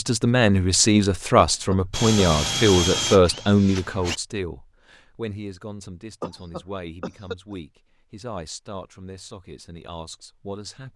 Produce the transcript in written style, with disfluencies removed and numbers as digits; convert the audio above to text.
as the man who receives a thrust from a poignard feels at first only the cold steel. When he has gone some distance on his way, he becomes weak. His eyes start from their sockets and he asks, "What has happened?"